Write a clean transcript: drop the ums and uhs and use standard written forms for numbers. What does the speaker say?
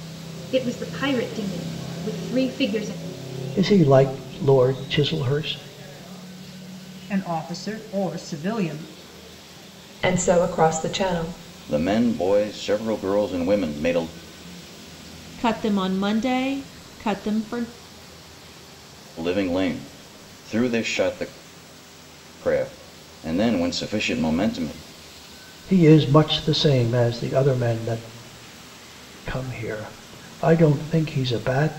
It was the pirate demon, with 3 figures in it. Is he like Lord Chislehurst? An officer or civilian. And so across the channel. The men, boys, several girls, and women made a... Cut them on Monday, cut them for... living lane. Through this shot the craft, and then when sufficient momentum... He is much the same as the other men that come here. I don't think he's a bad